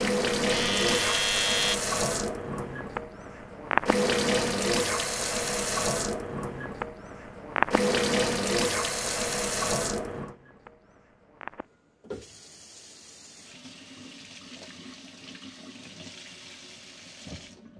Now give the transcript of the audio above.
(no speech)